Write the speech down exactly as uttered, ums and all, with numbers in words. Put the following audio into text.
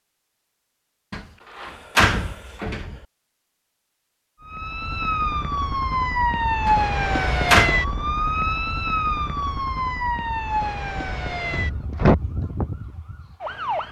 (no speech)